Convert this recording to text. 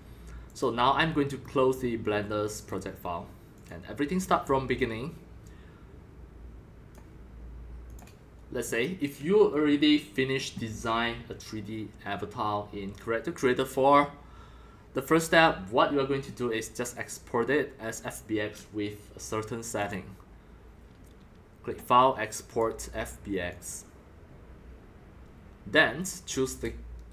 So now I'm going to close the Blender's project file, and everything starts from beginning. Let's say if you already finished design a 3D avatar in Character Creator 4, the first step, what you are going to do is just export it as FBX with a certain setting. Click File, Export FBX. Then choose the